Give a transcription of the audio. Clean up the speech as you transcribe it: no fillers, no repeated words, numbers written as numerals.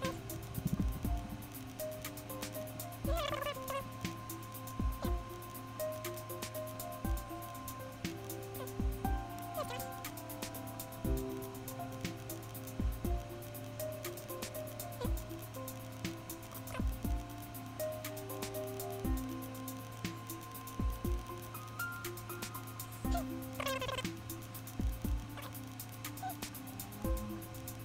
(no speech)